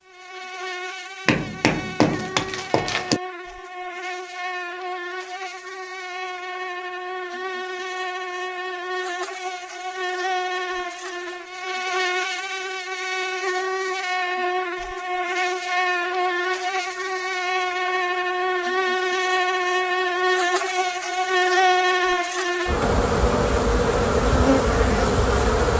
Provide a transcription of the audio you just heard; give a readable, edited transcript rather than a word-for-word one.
(no speech)